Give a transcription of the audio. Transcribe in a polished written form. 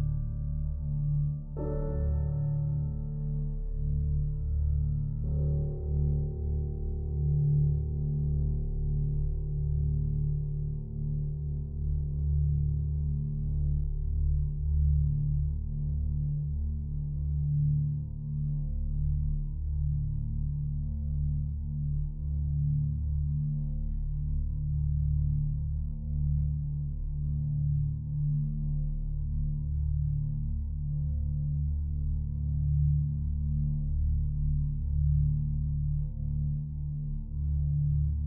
(no speech)